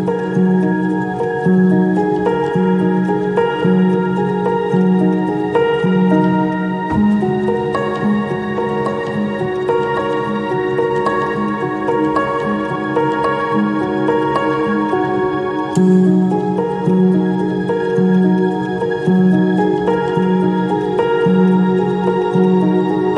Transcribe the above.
(no speech)